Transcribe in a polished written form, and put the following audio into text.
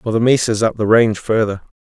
Well, the Mesa's up the range further.